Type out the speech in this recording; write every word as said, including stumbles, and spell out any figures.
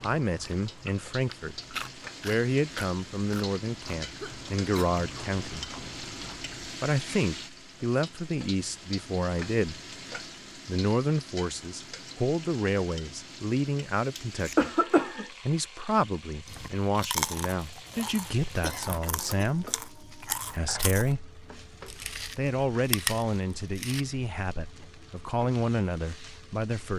I met him in Frankfurt, where he had come from the northern camp in Girard County. But I think he left for the east before I did. The northern forces pulled the railways leading out of Kentucky, and he's probably in Washington now. Where did you get that song, Sam? Asked Harry. They had already fallen into the easy habit of calling one another by their first